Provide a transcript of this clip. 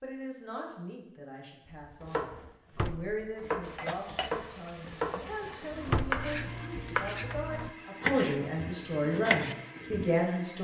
But it is not meet that I should pass on in weariness and exhaustion of time without telling you the whole truth about the God, according as the story runs. Began his story